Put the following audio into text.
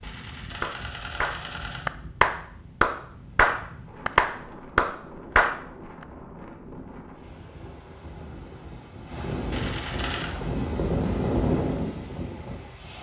(no speech)